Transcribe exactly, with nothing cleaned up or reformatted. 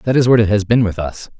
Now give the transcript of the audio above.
That is what it has been with us.